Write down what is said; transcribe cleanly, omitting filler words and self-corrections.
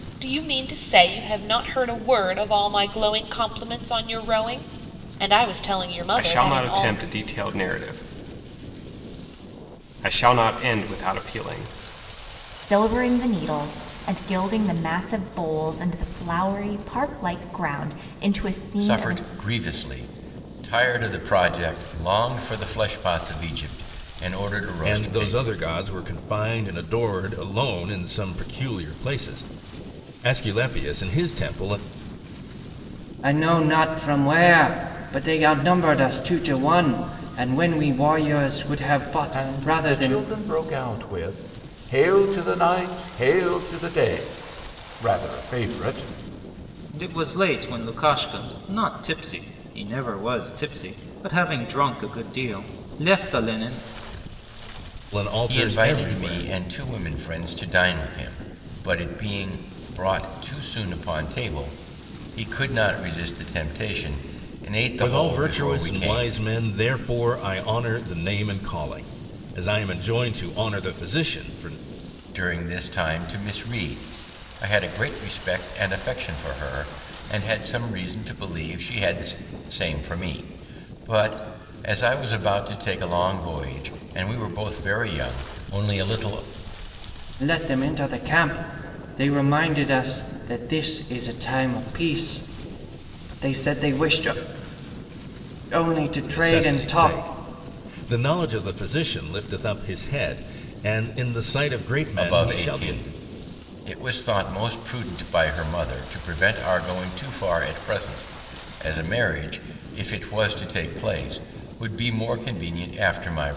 Do you mean to say you have not heard a word of all my glowing compliments on your rowing? And I was telling your mother... I shall not attempt a detailed narrative. I shall not end without appealing. Silvering the needles and gilding the massive bowls and the flowery, park-like ground into a scene suffered grievously, tired of the project, longed for the flesh pots of Egypt, and ordered a roast. And those other gods were confined and adored alone in some peculiar places. Asclepius in his temple... I know not from where, but they outnumbered us 2 to 1, and when we warriors would have fought rather than... children broke out with, "Hail to the night, hail to the day," rather a favorite. It was late when Lukashka, not tipsy, he never was tipsy, but having drunk a good deal, left the linen. He invited me and 2 women friends to dine with him, but it being brought too soon upon table, he could not resist the temptation, and ate the whole before we came. With all virtuous and wise men, therefore I honor the name and calling, as I am enjoined to honor the physician for... During this time to Miss Reed, I had a great respect and affection for her, and had some reason to believe she had the same for me. But as I was about to take a long voyage, and we were both very young, only a little... Let them enter the camp. They reminded us that this is a time of peace. They said they wished only to trade and talk. The knowledge of the physician lifteth up his head, and in the sight of great men above 18. It was thought most prudent by her mother to prevent our going too far at present, as a marriage, if it was to take place, would be more convenient after my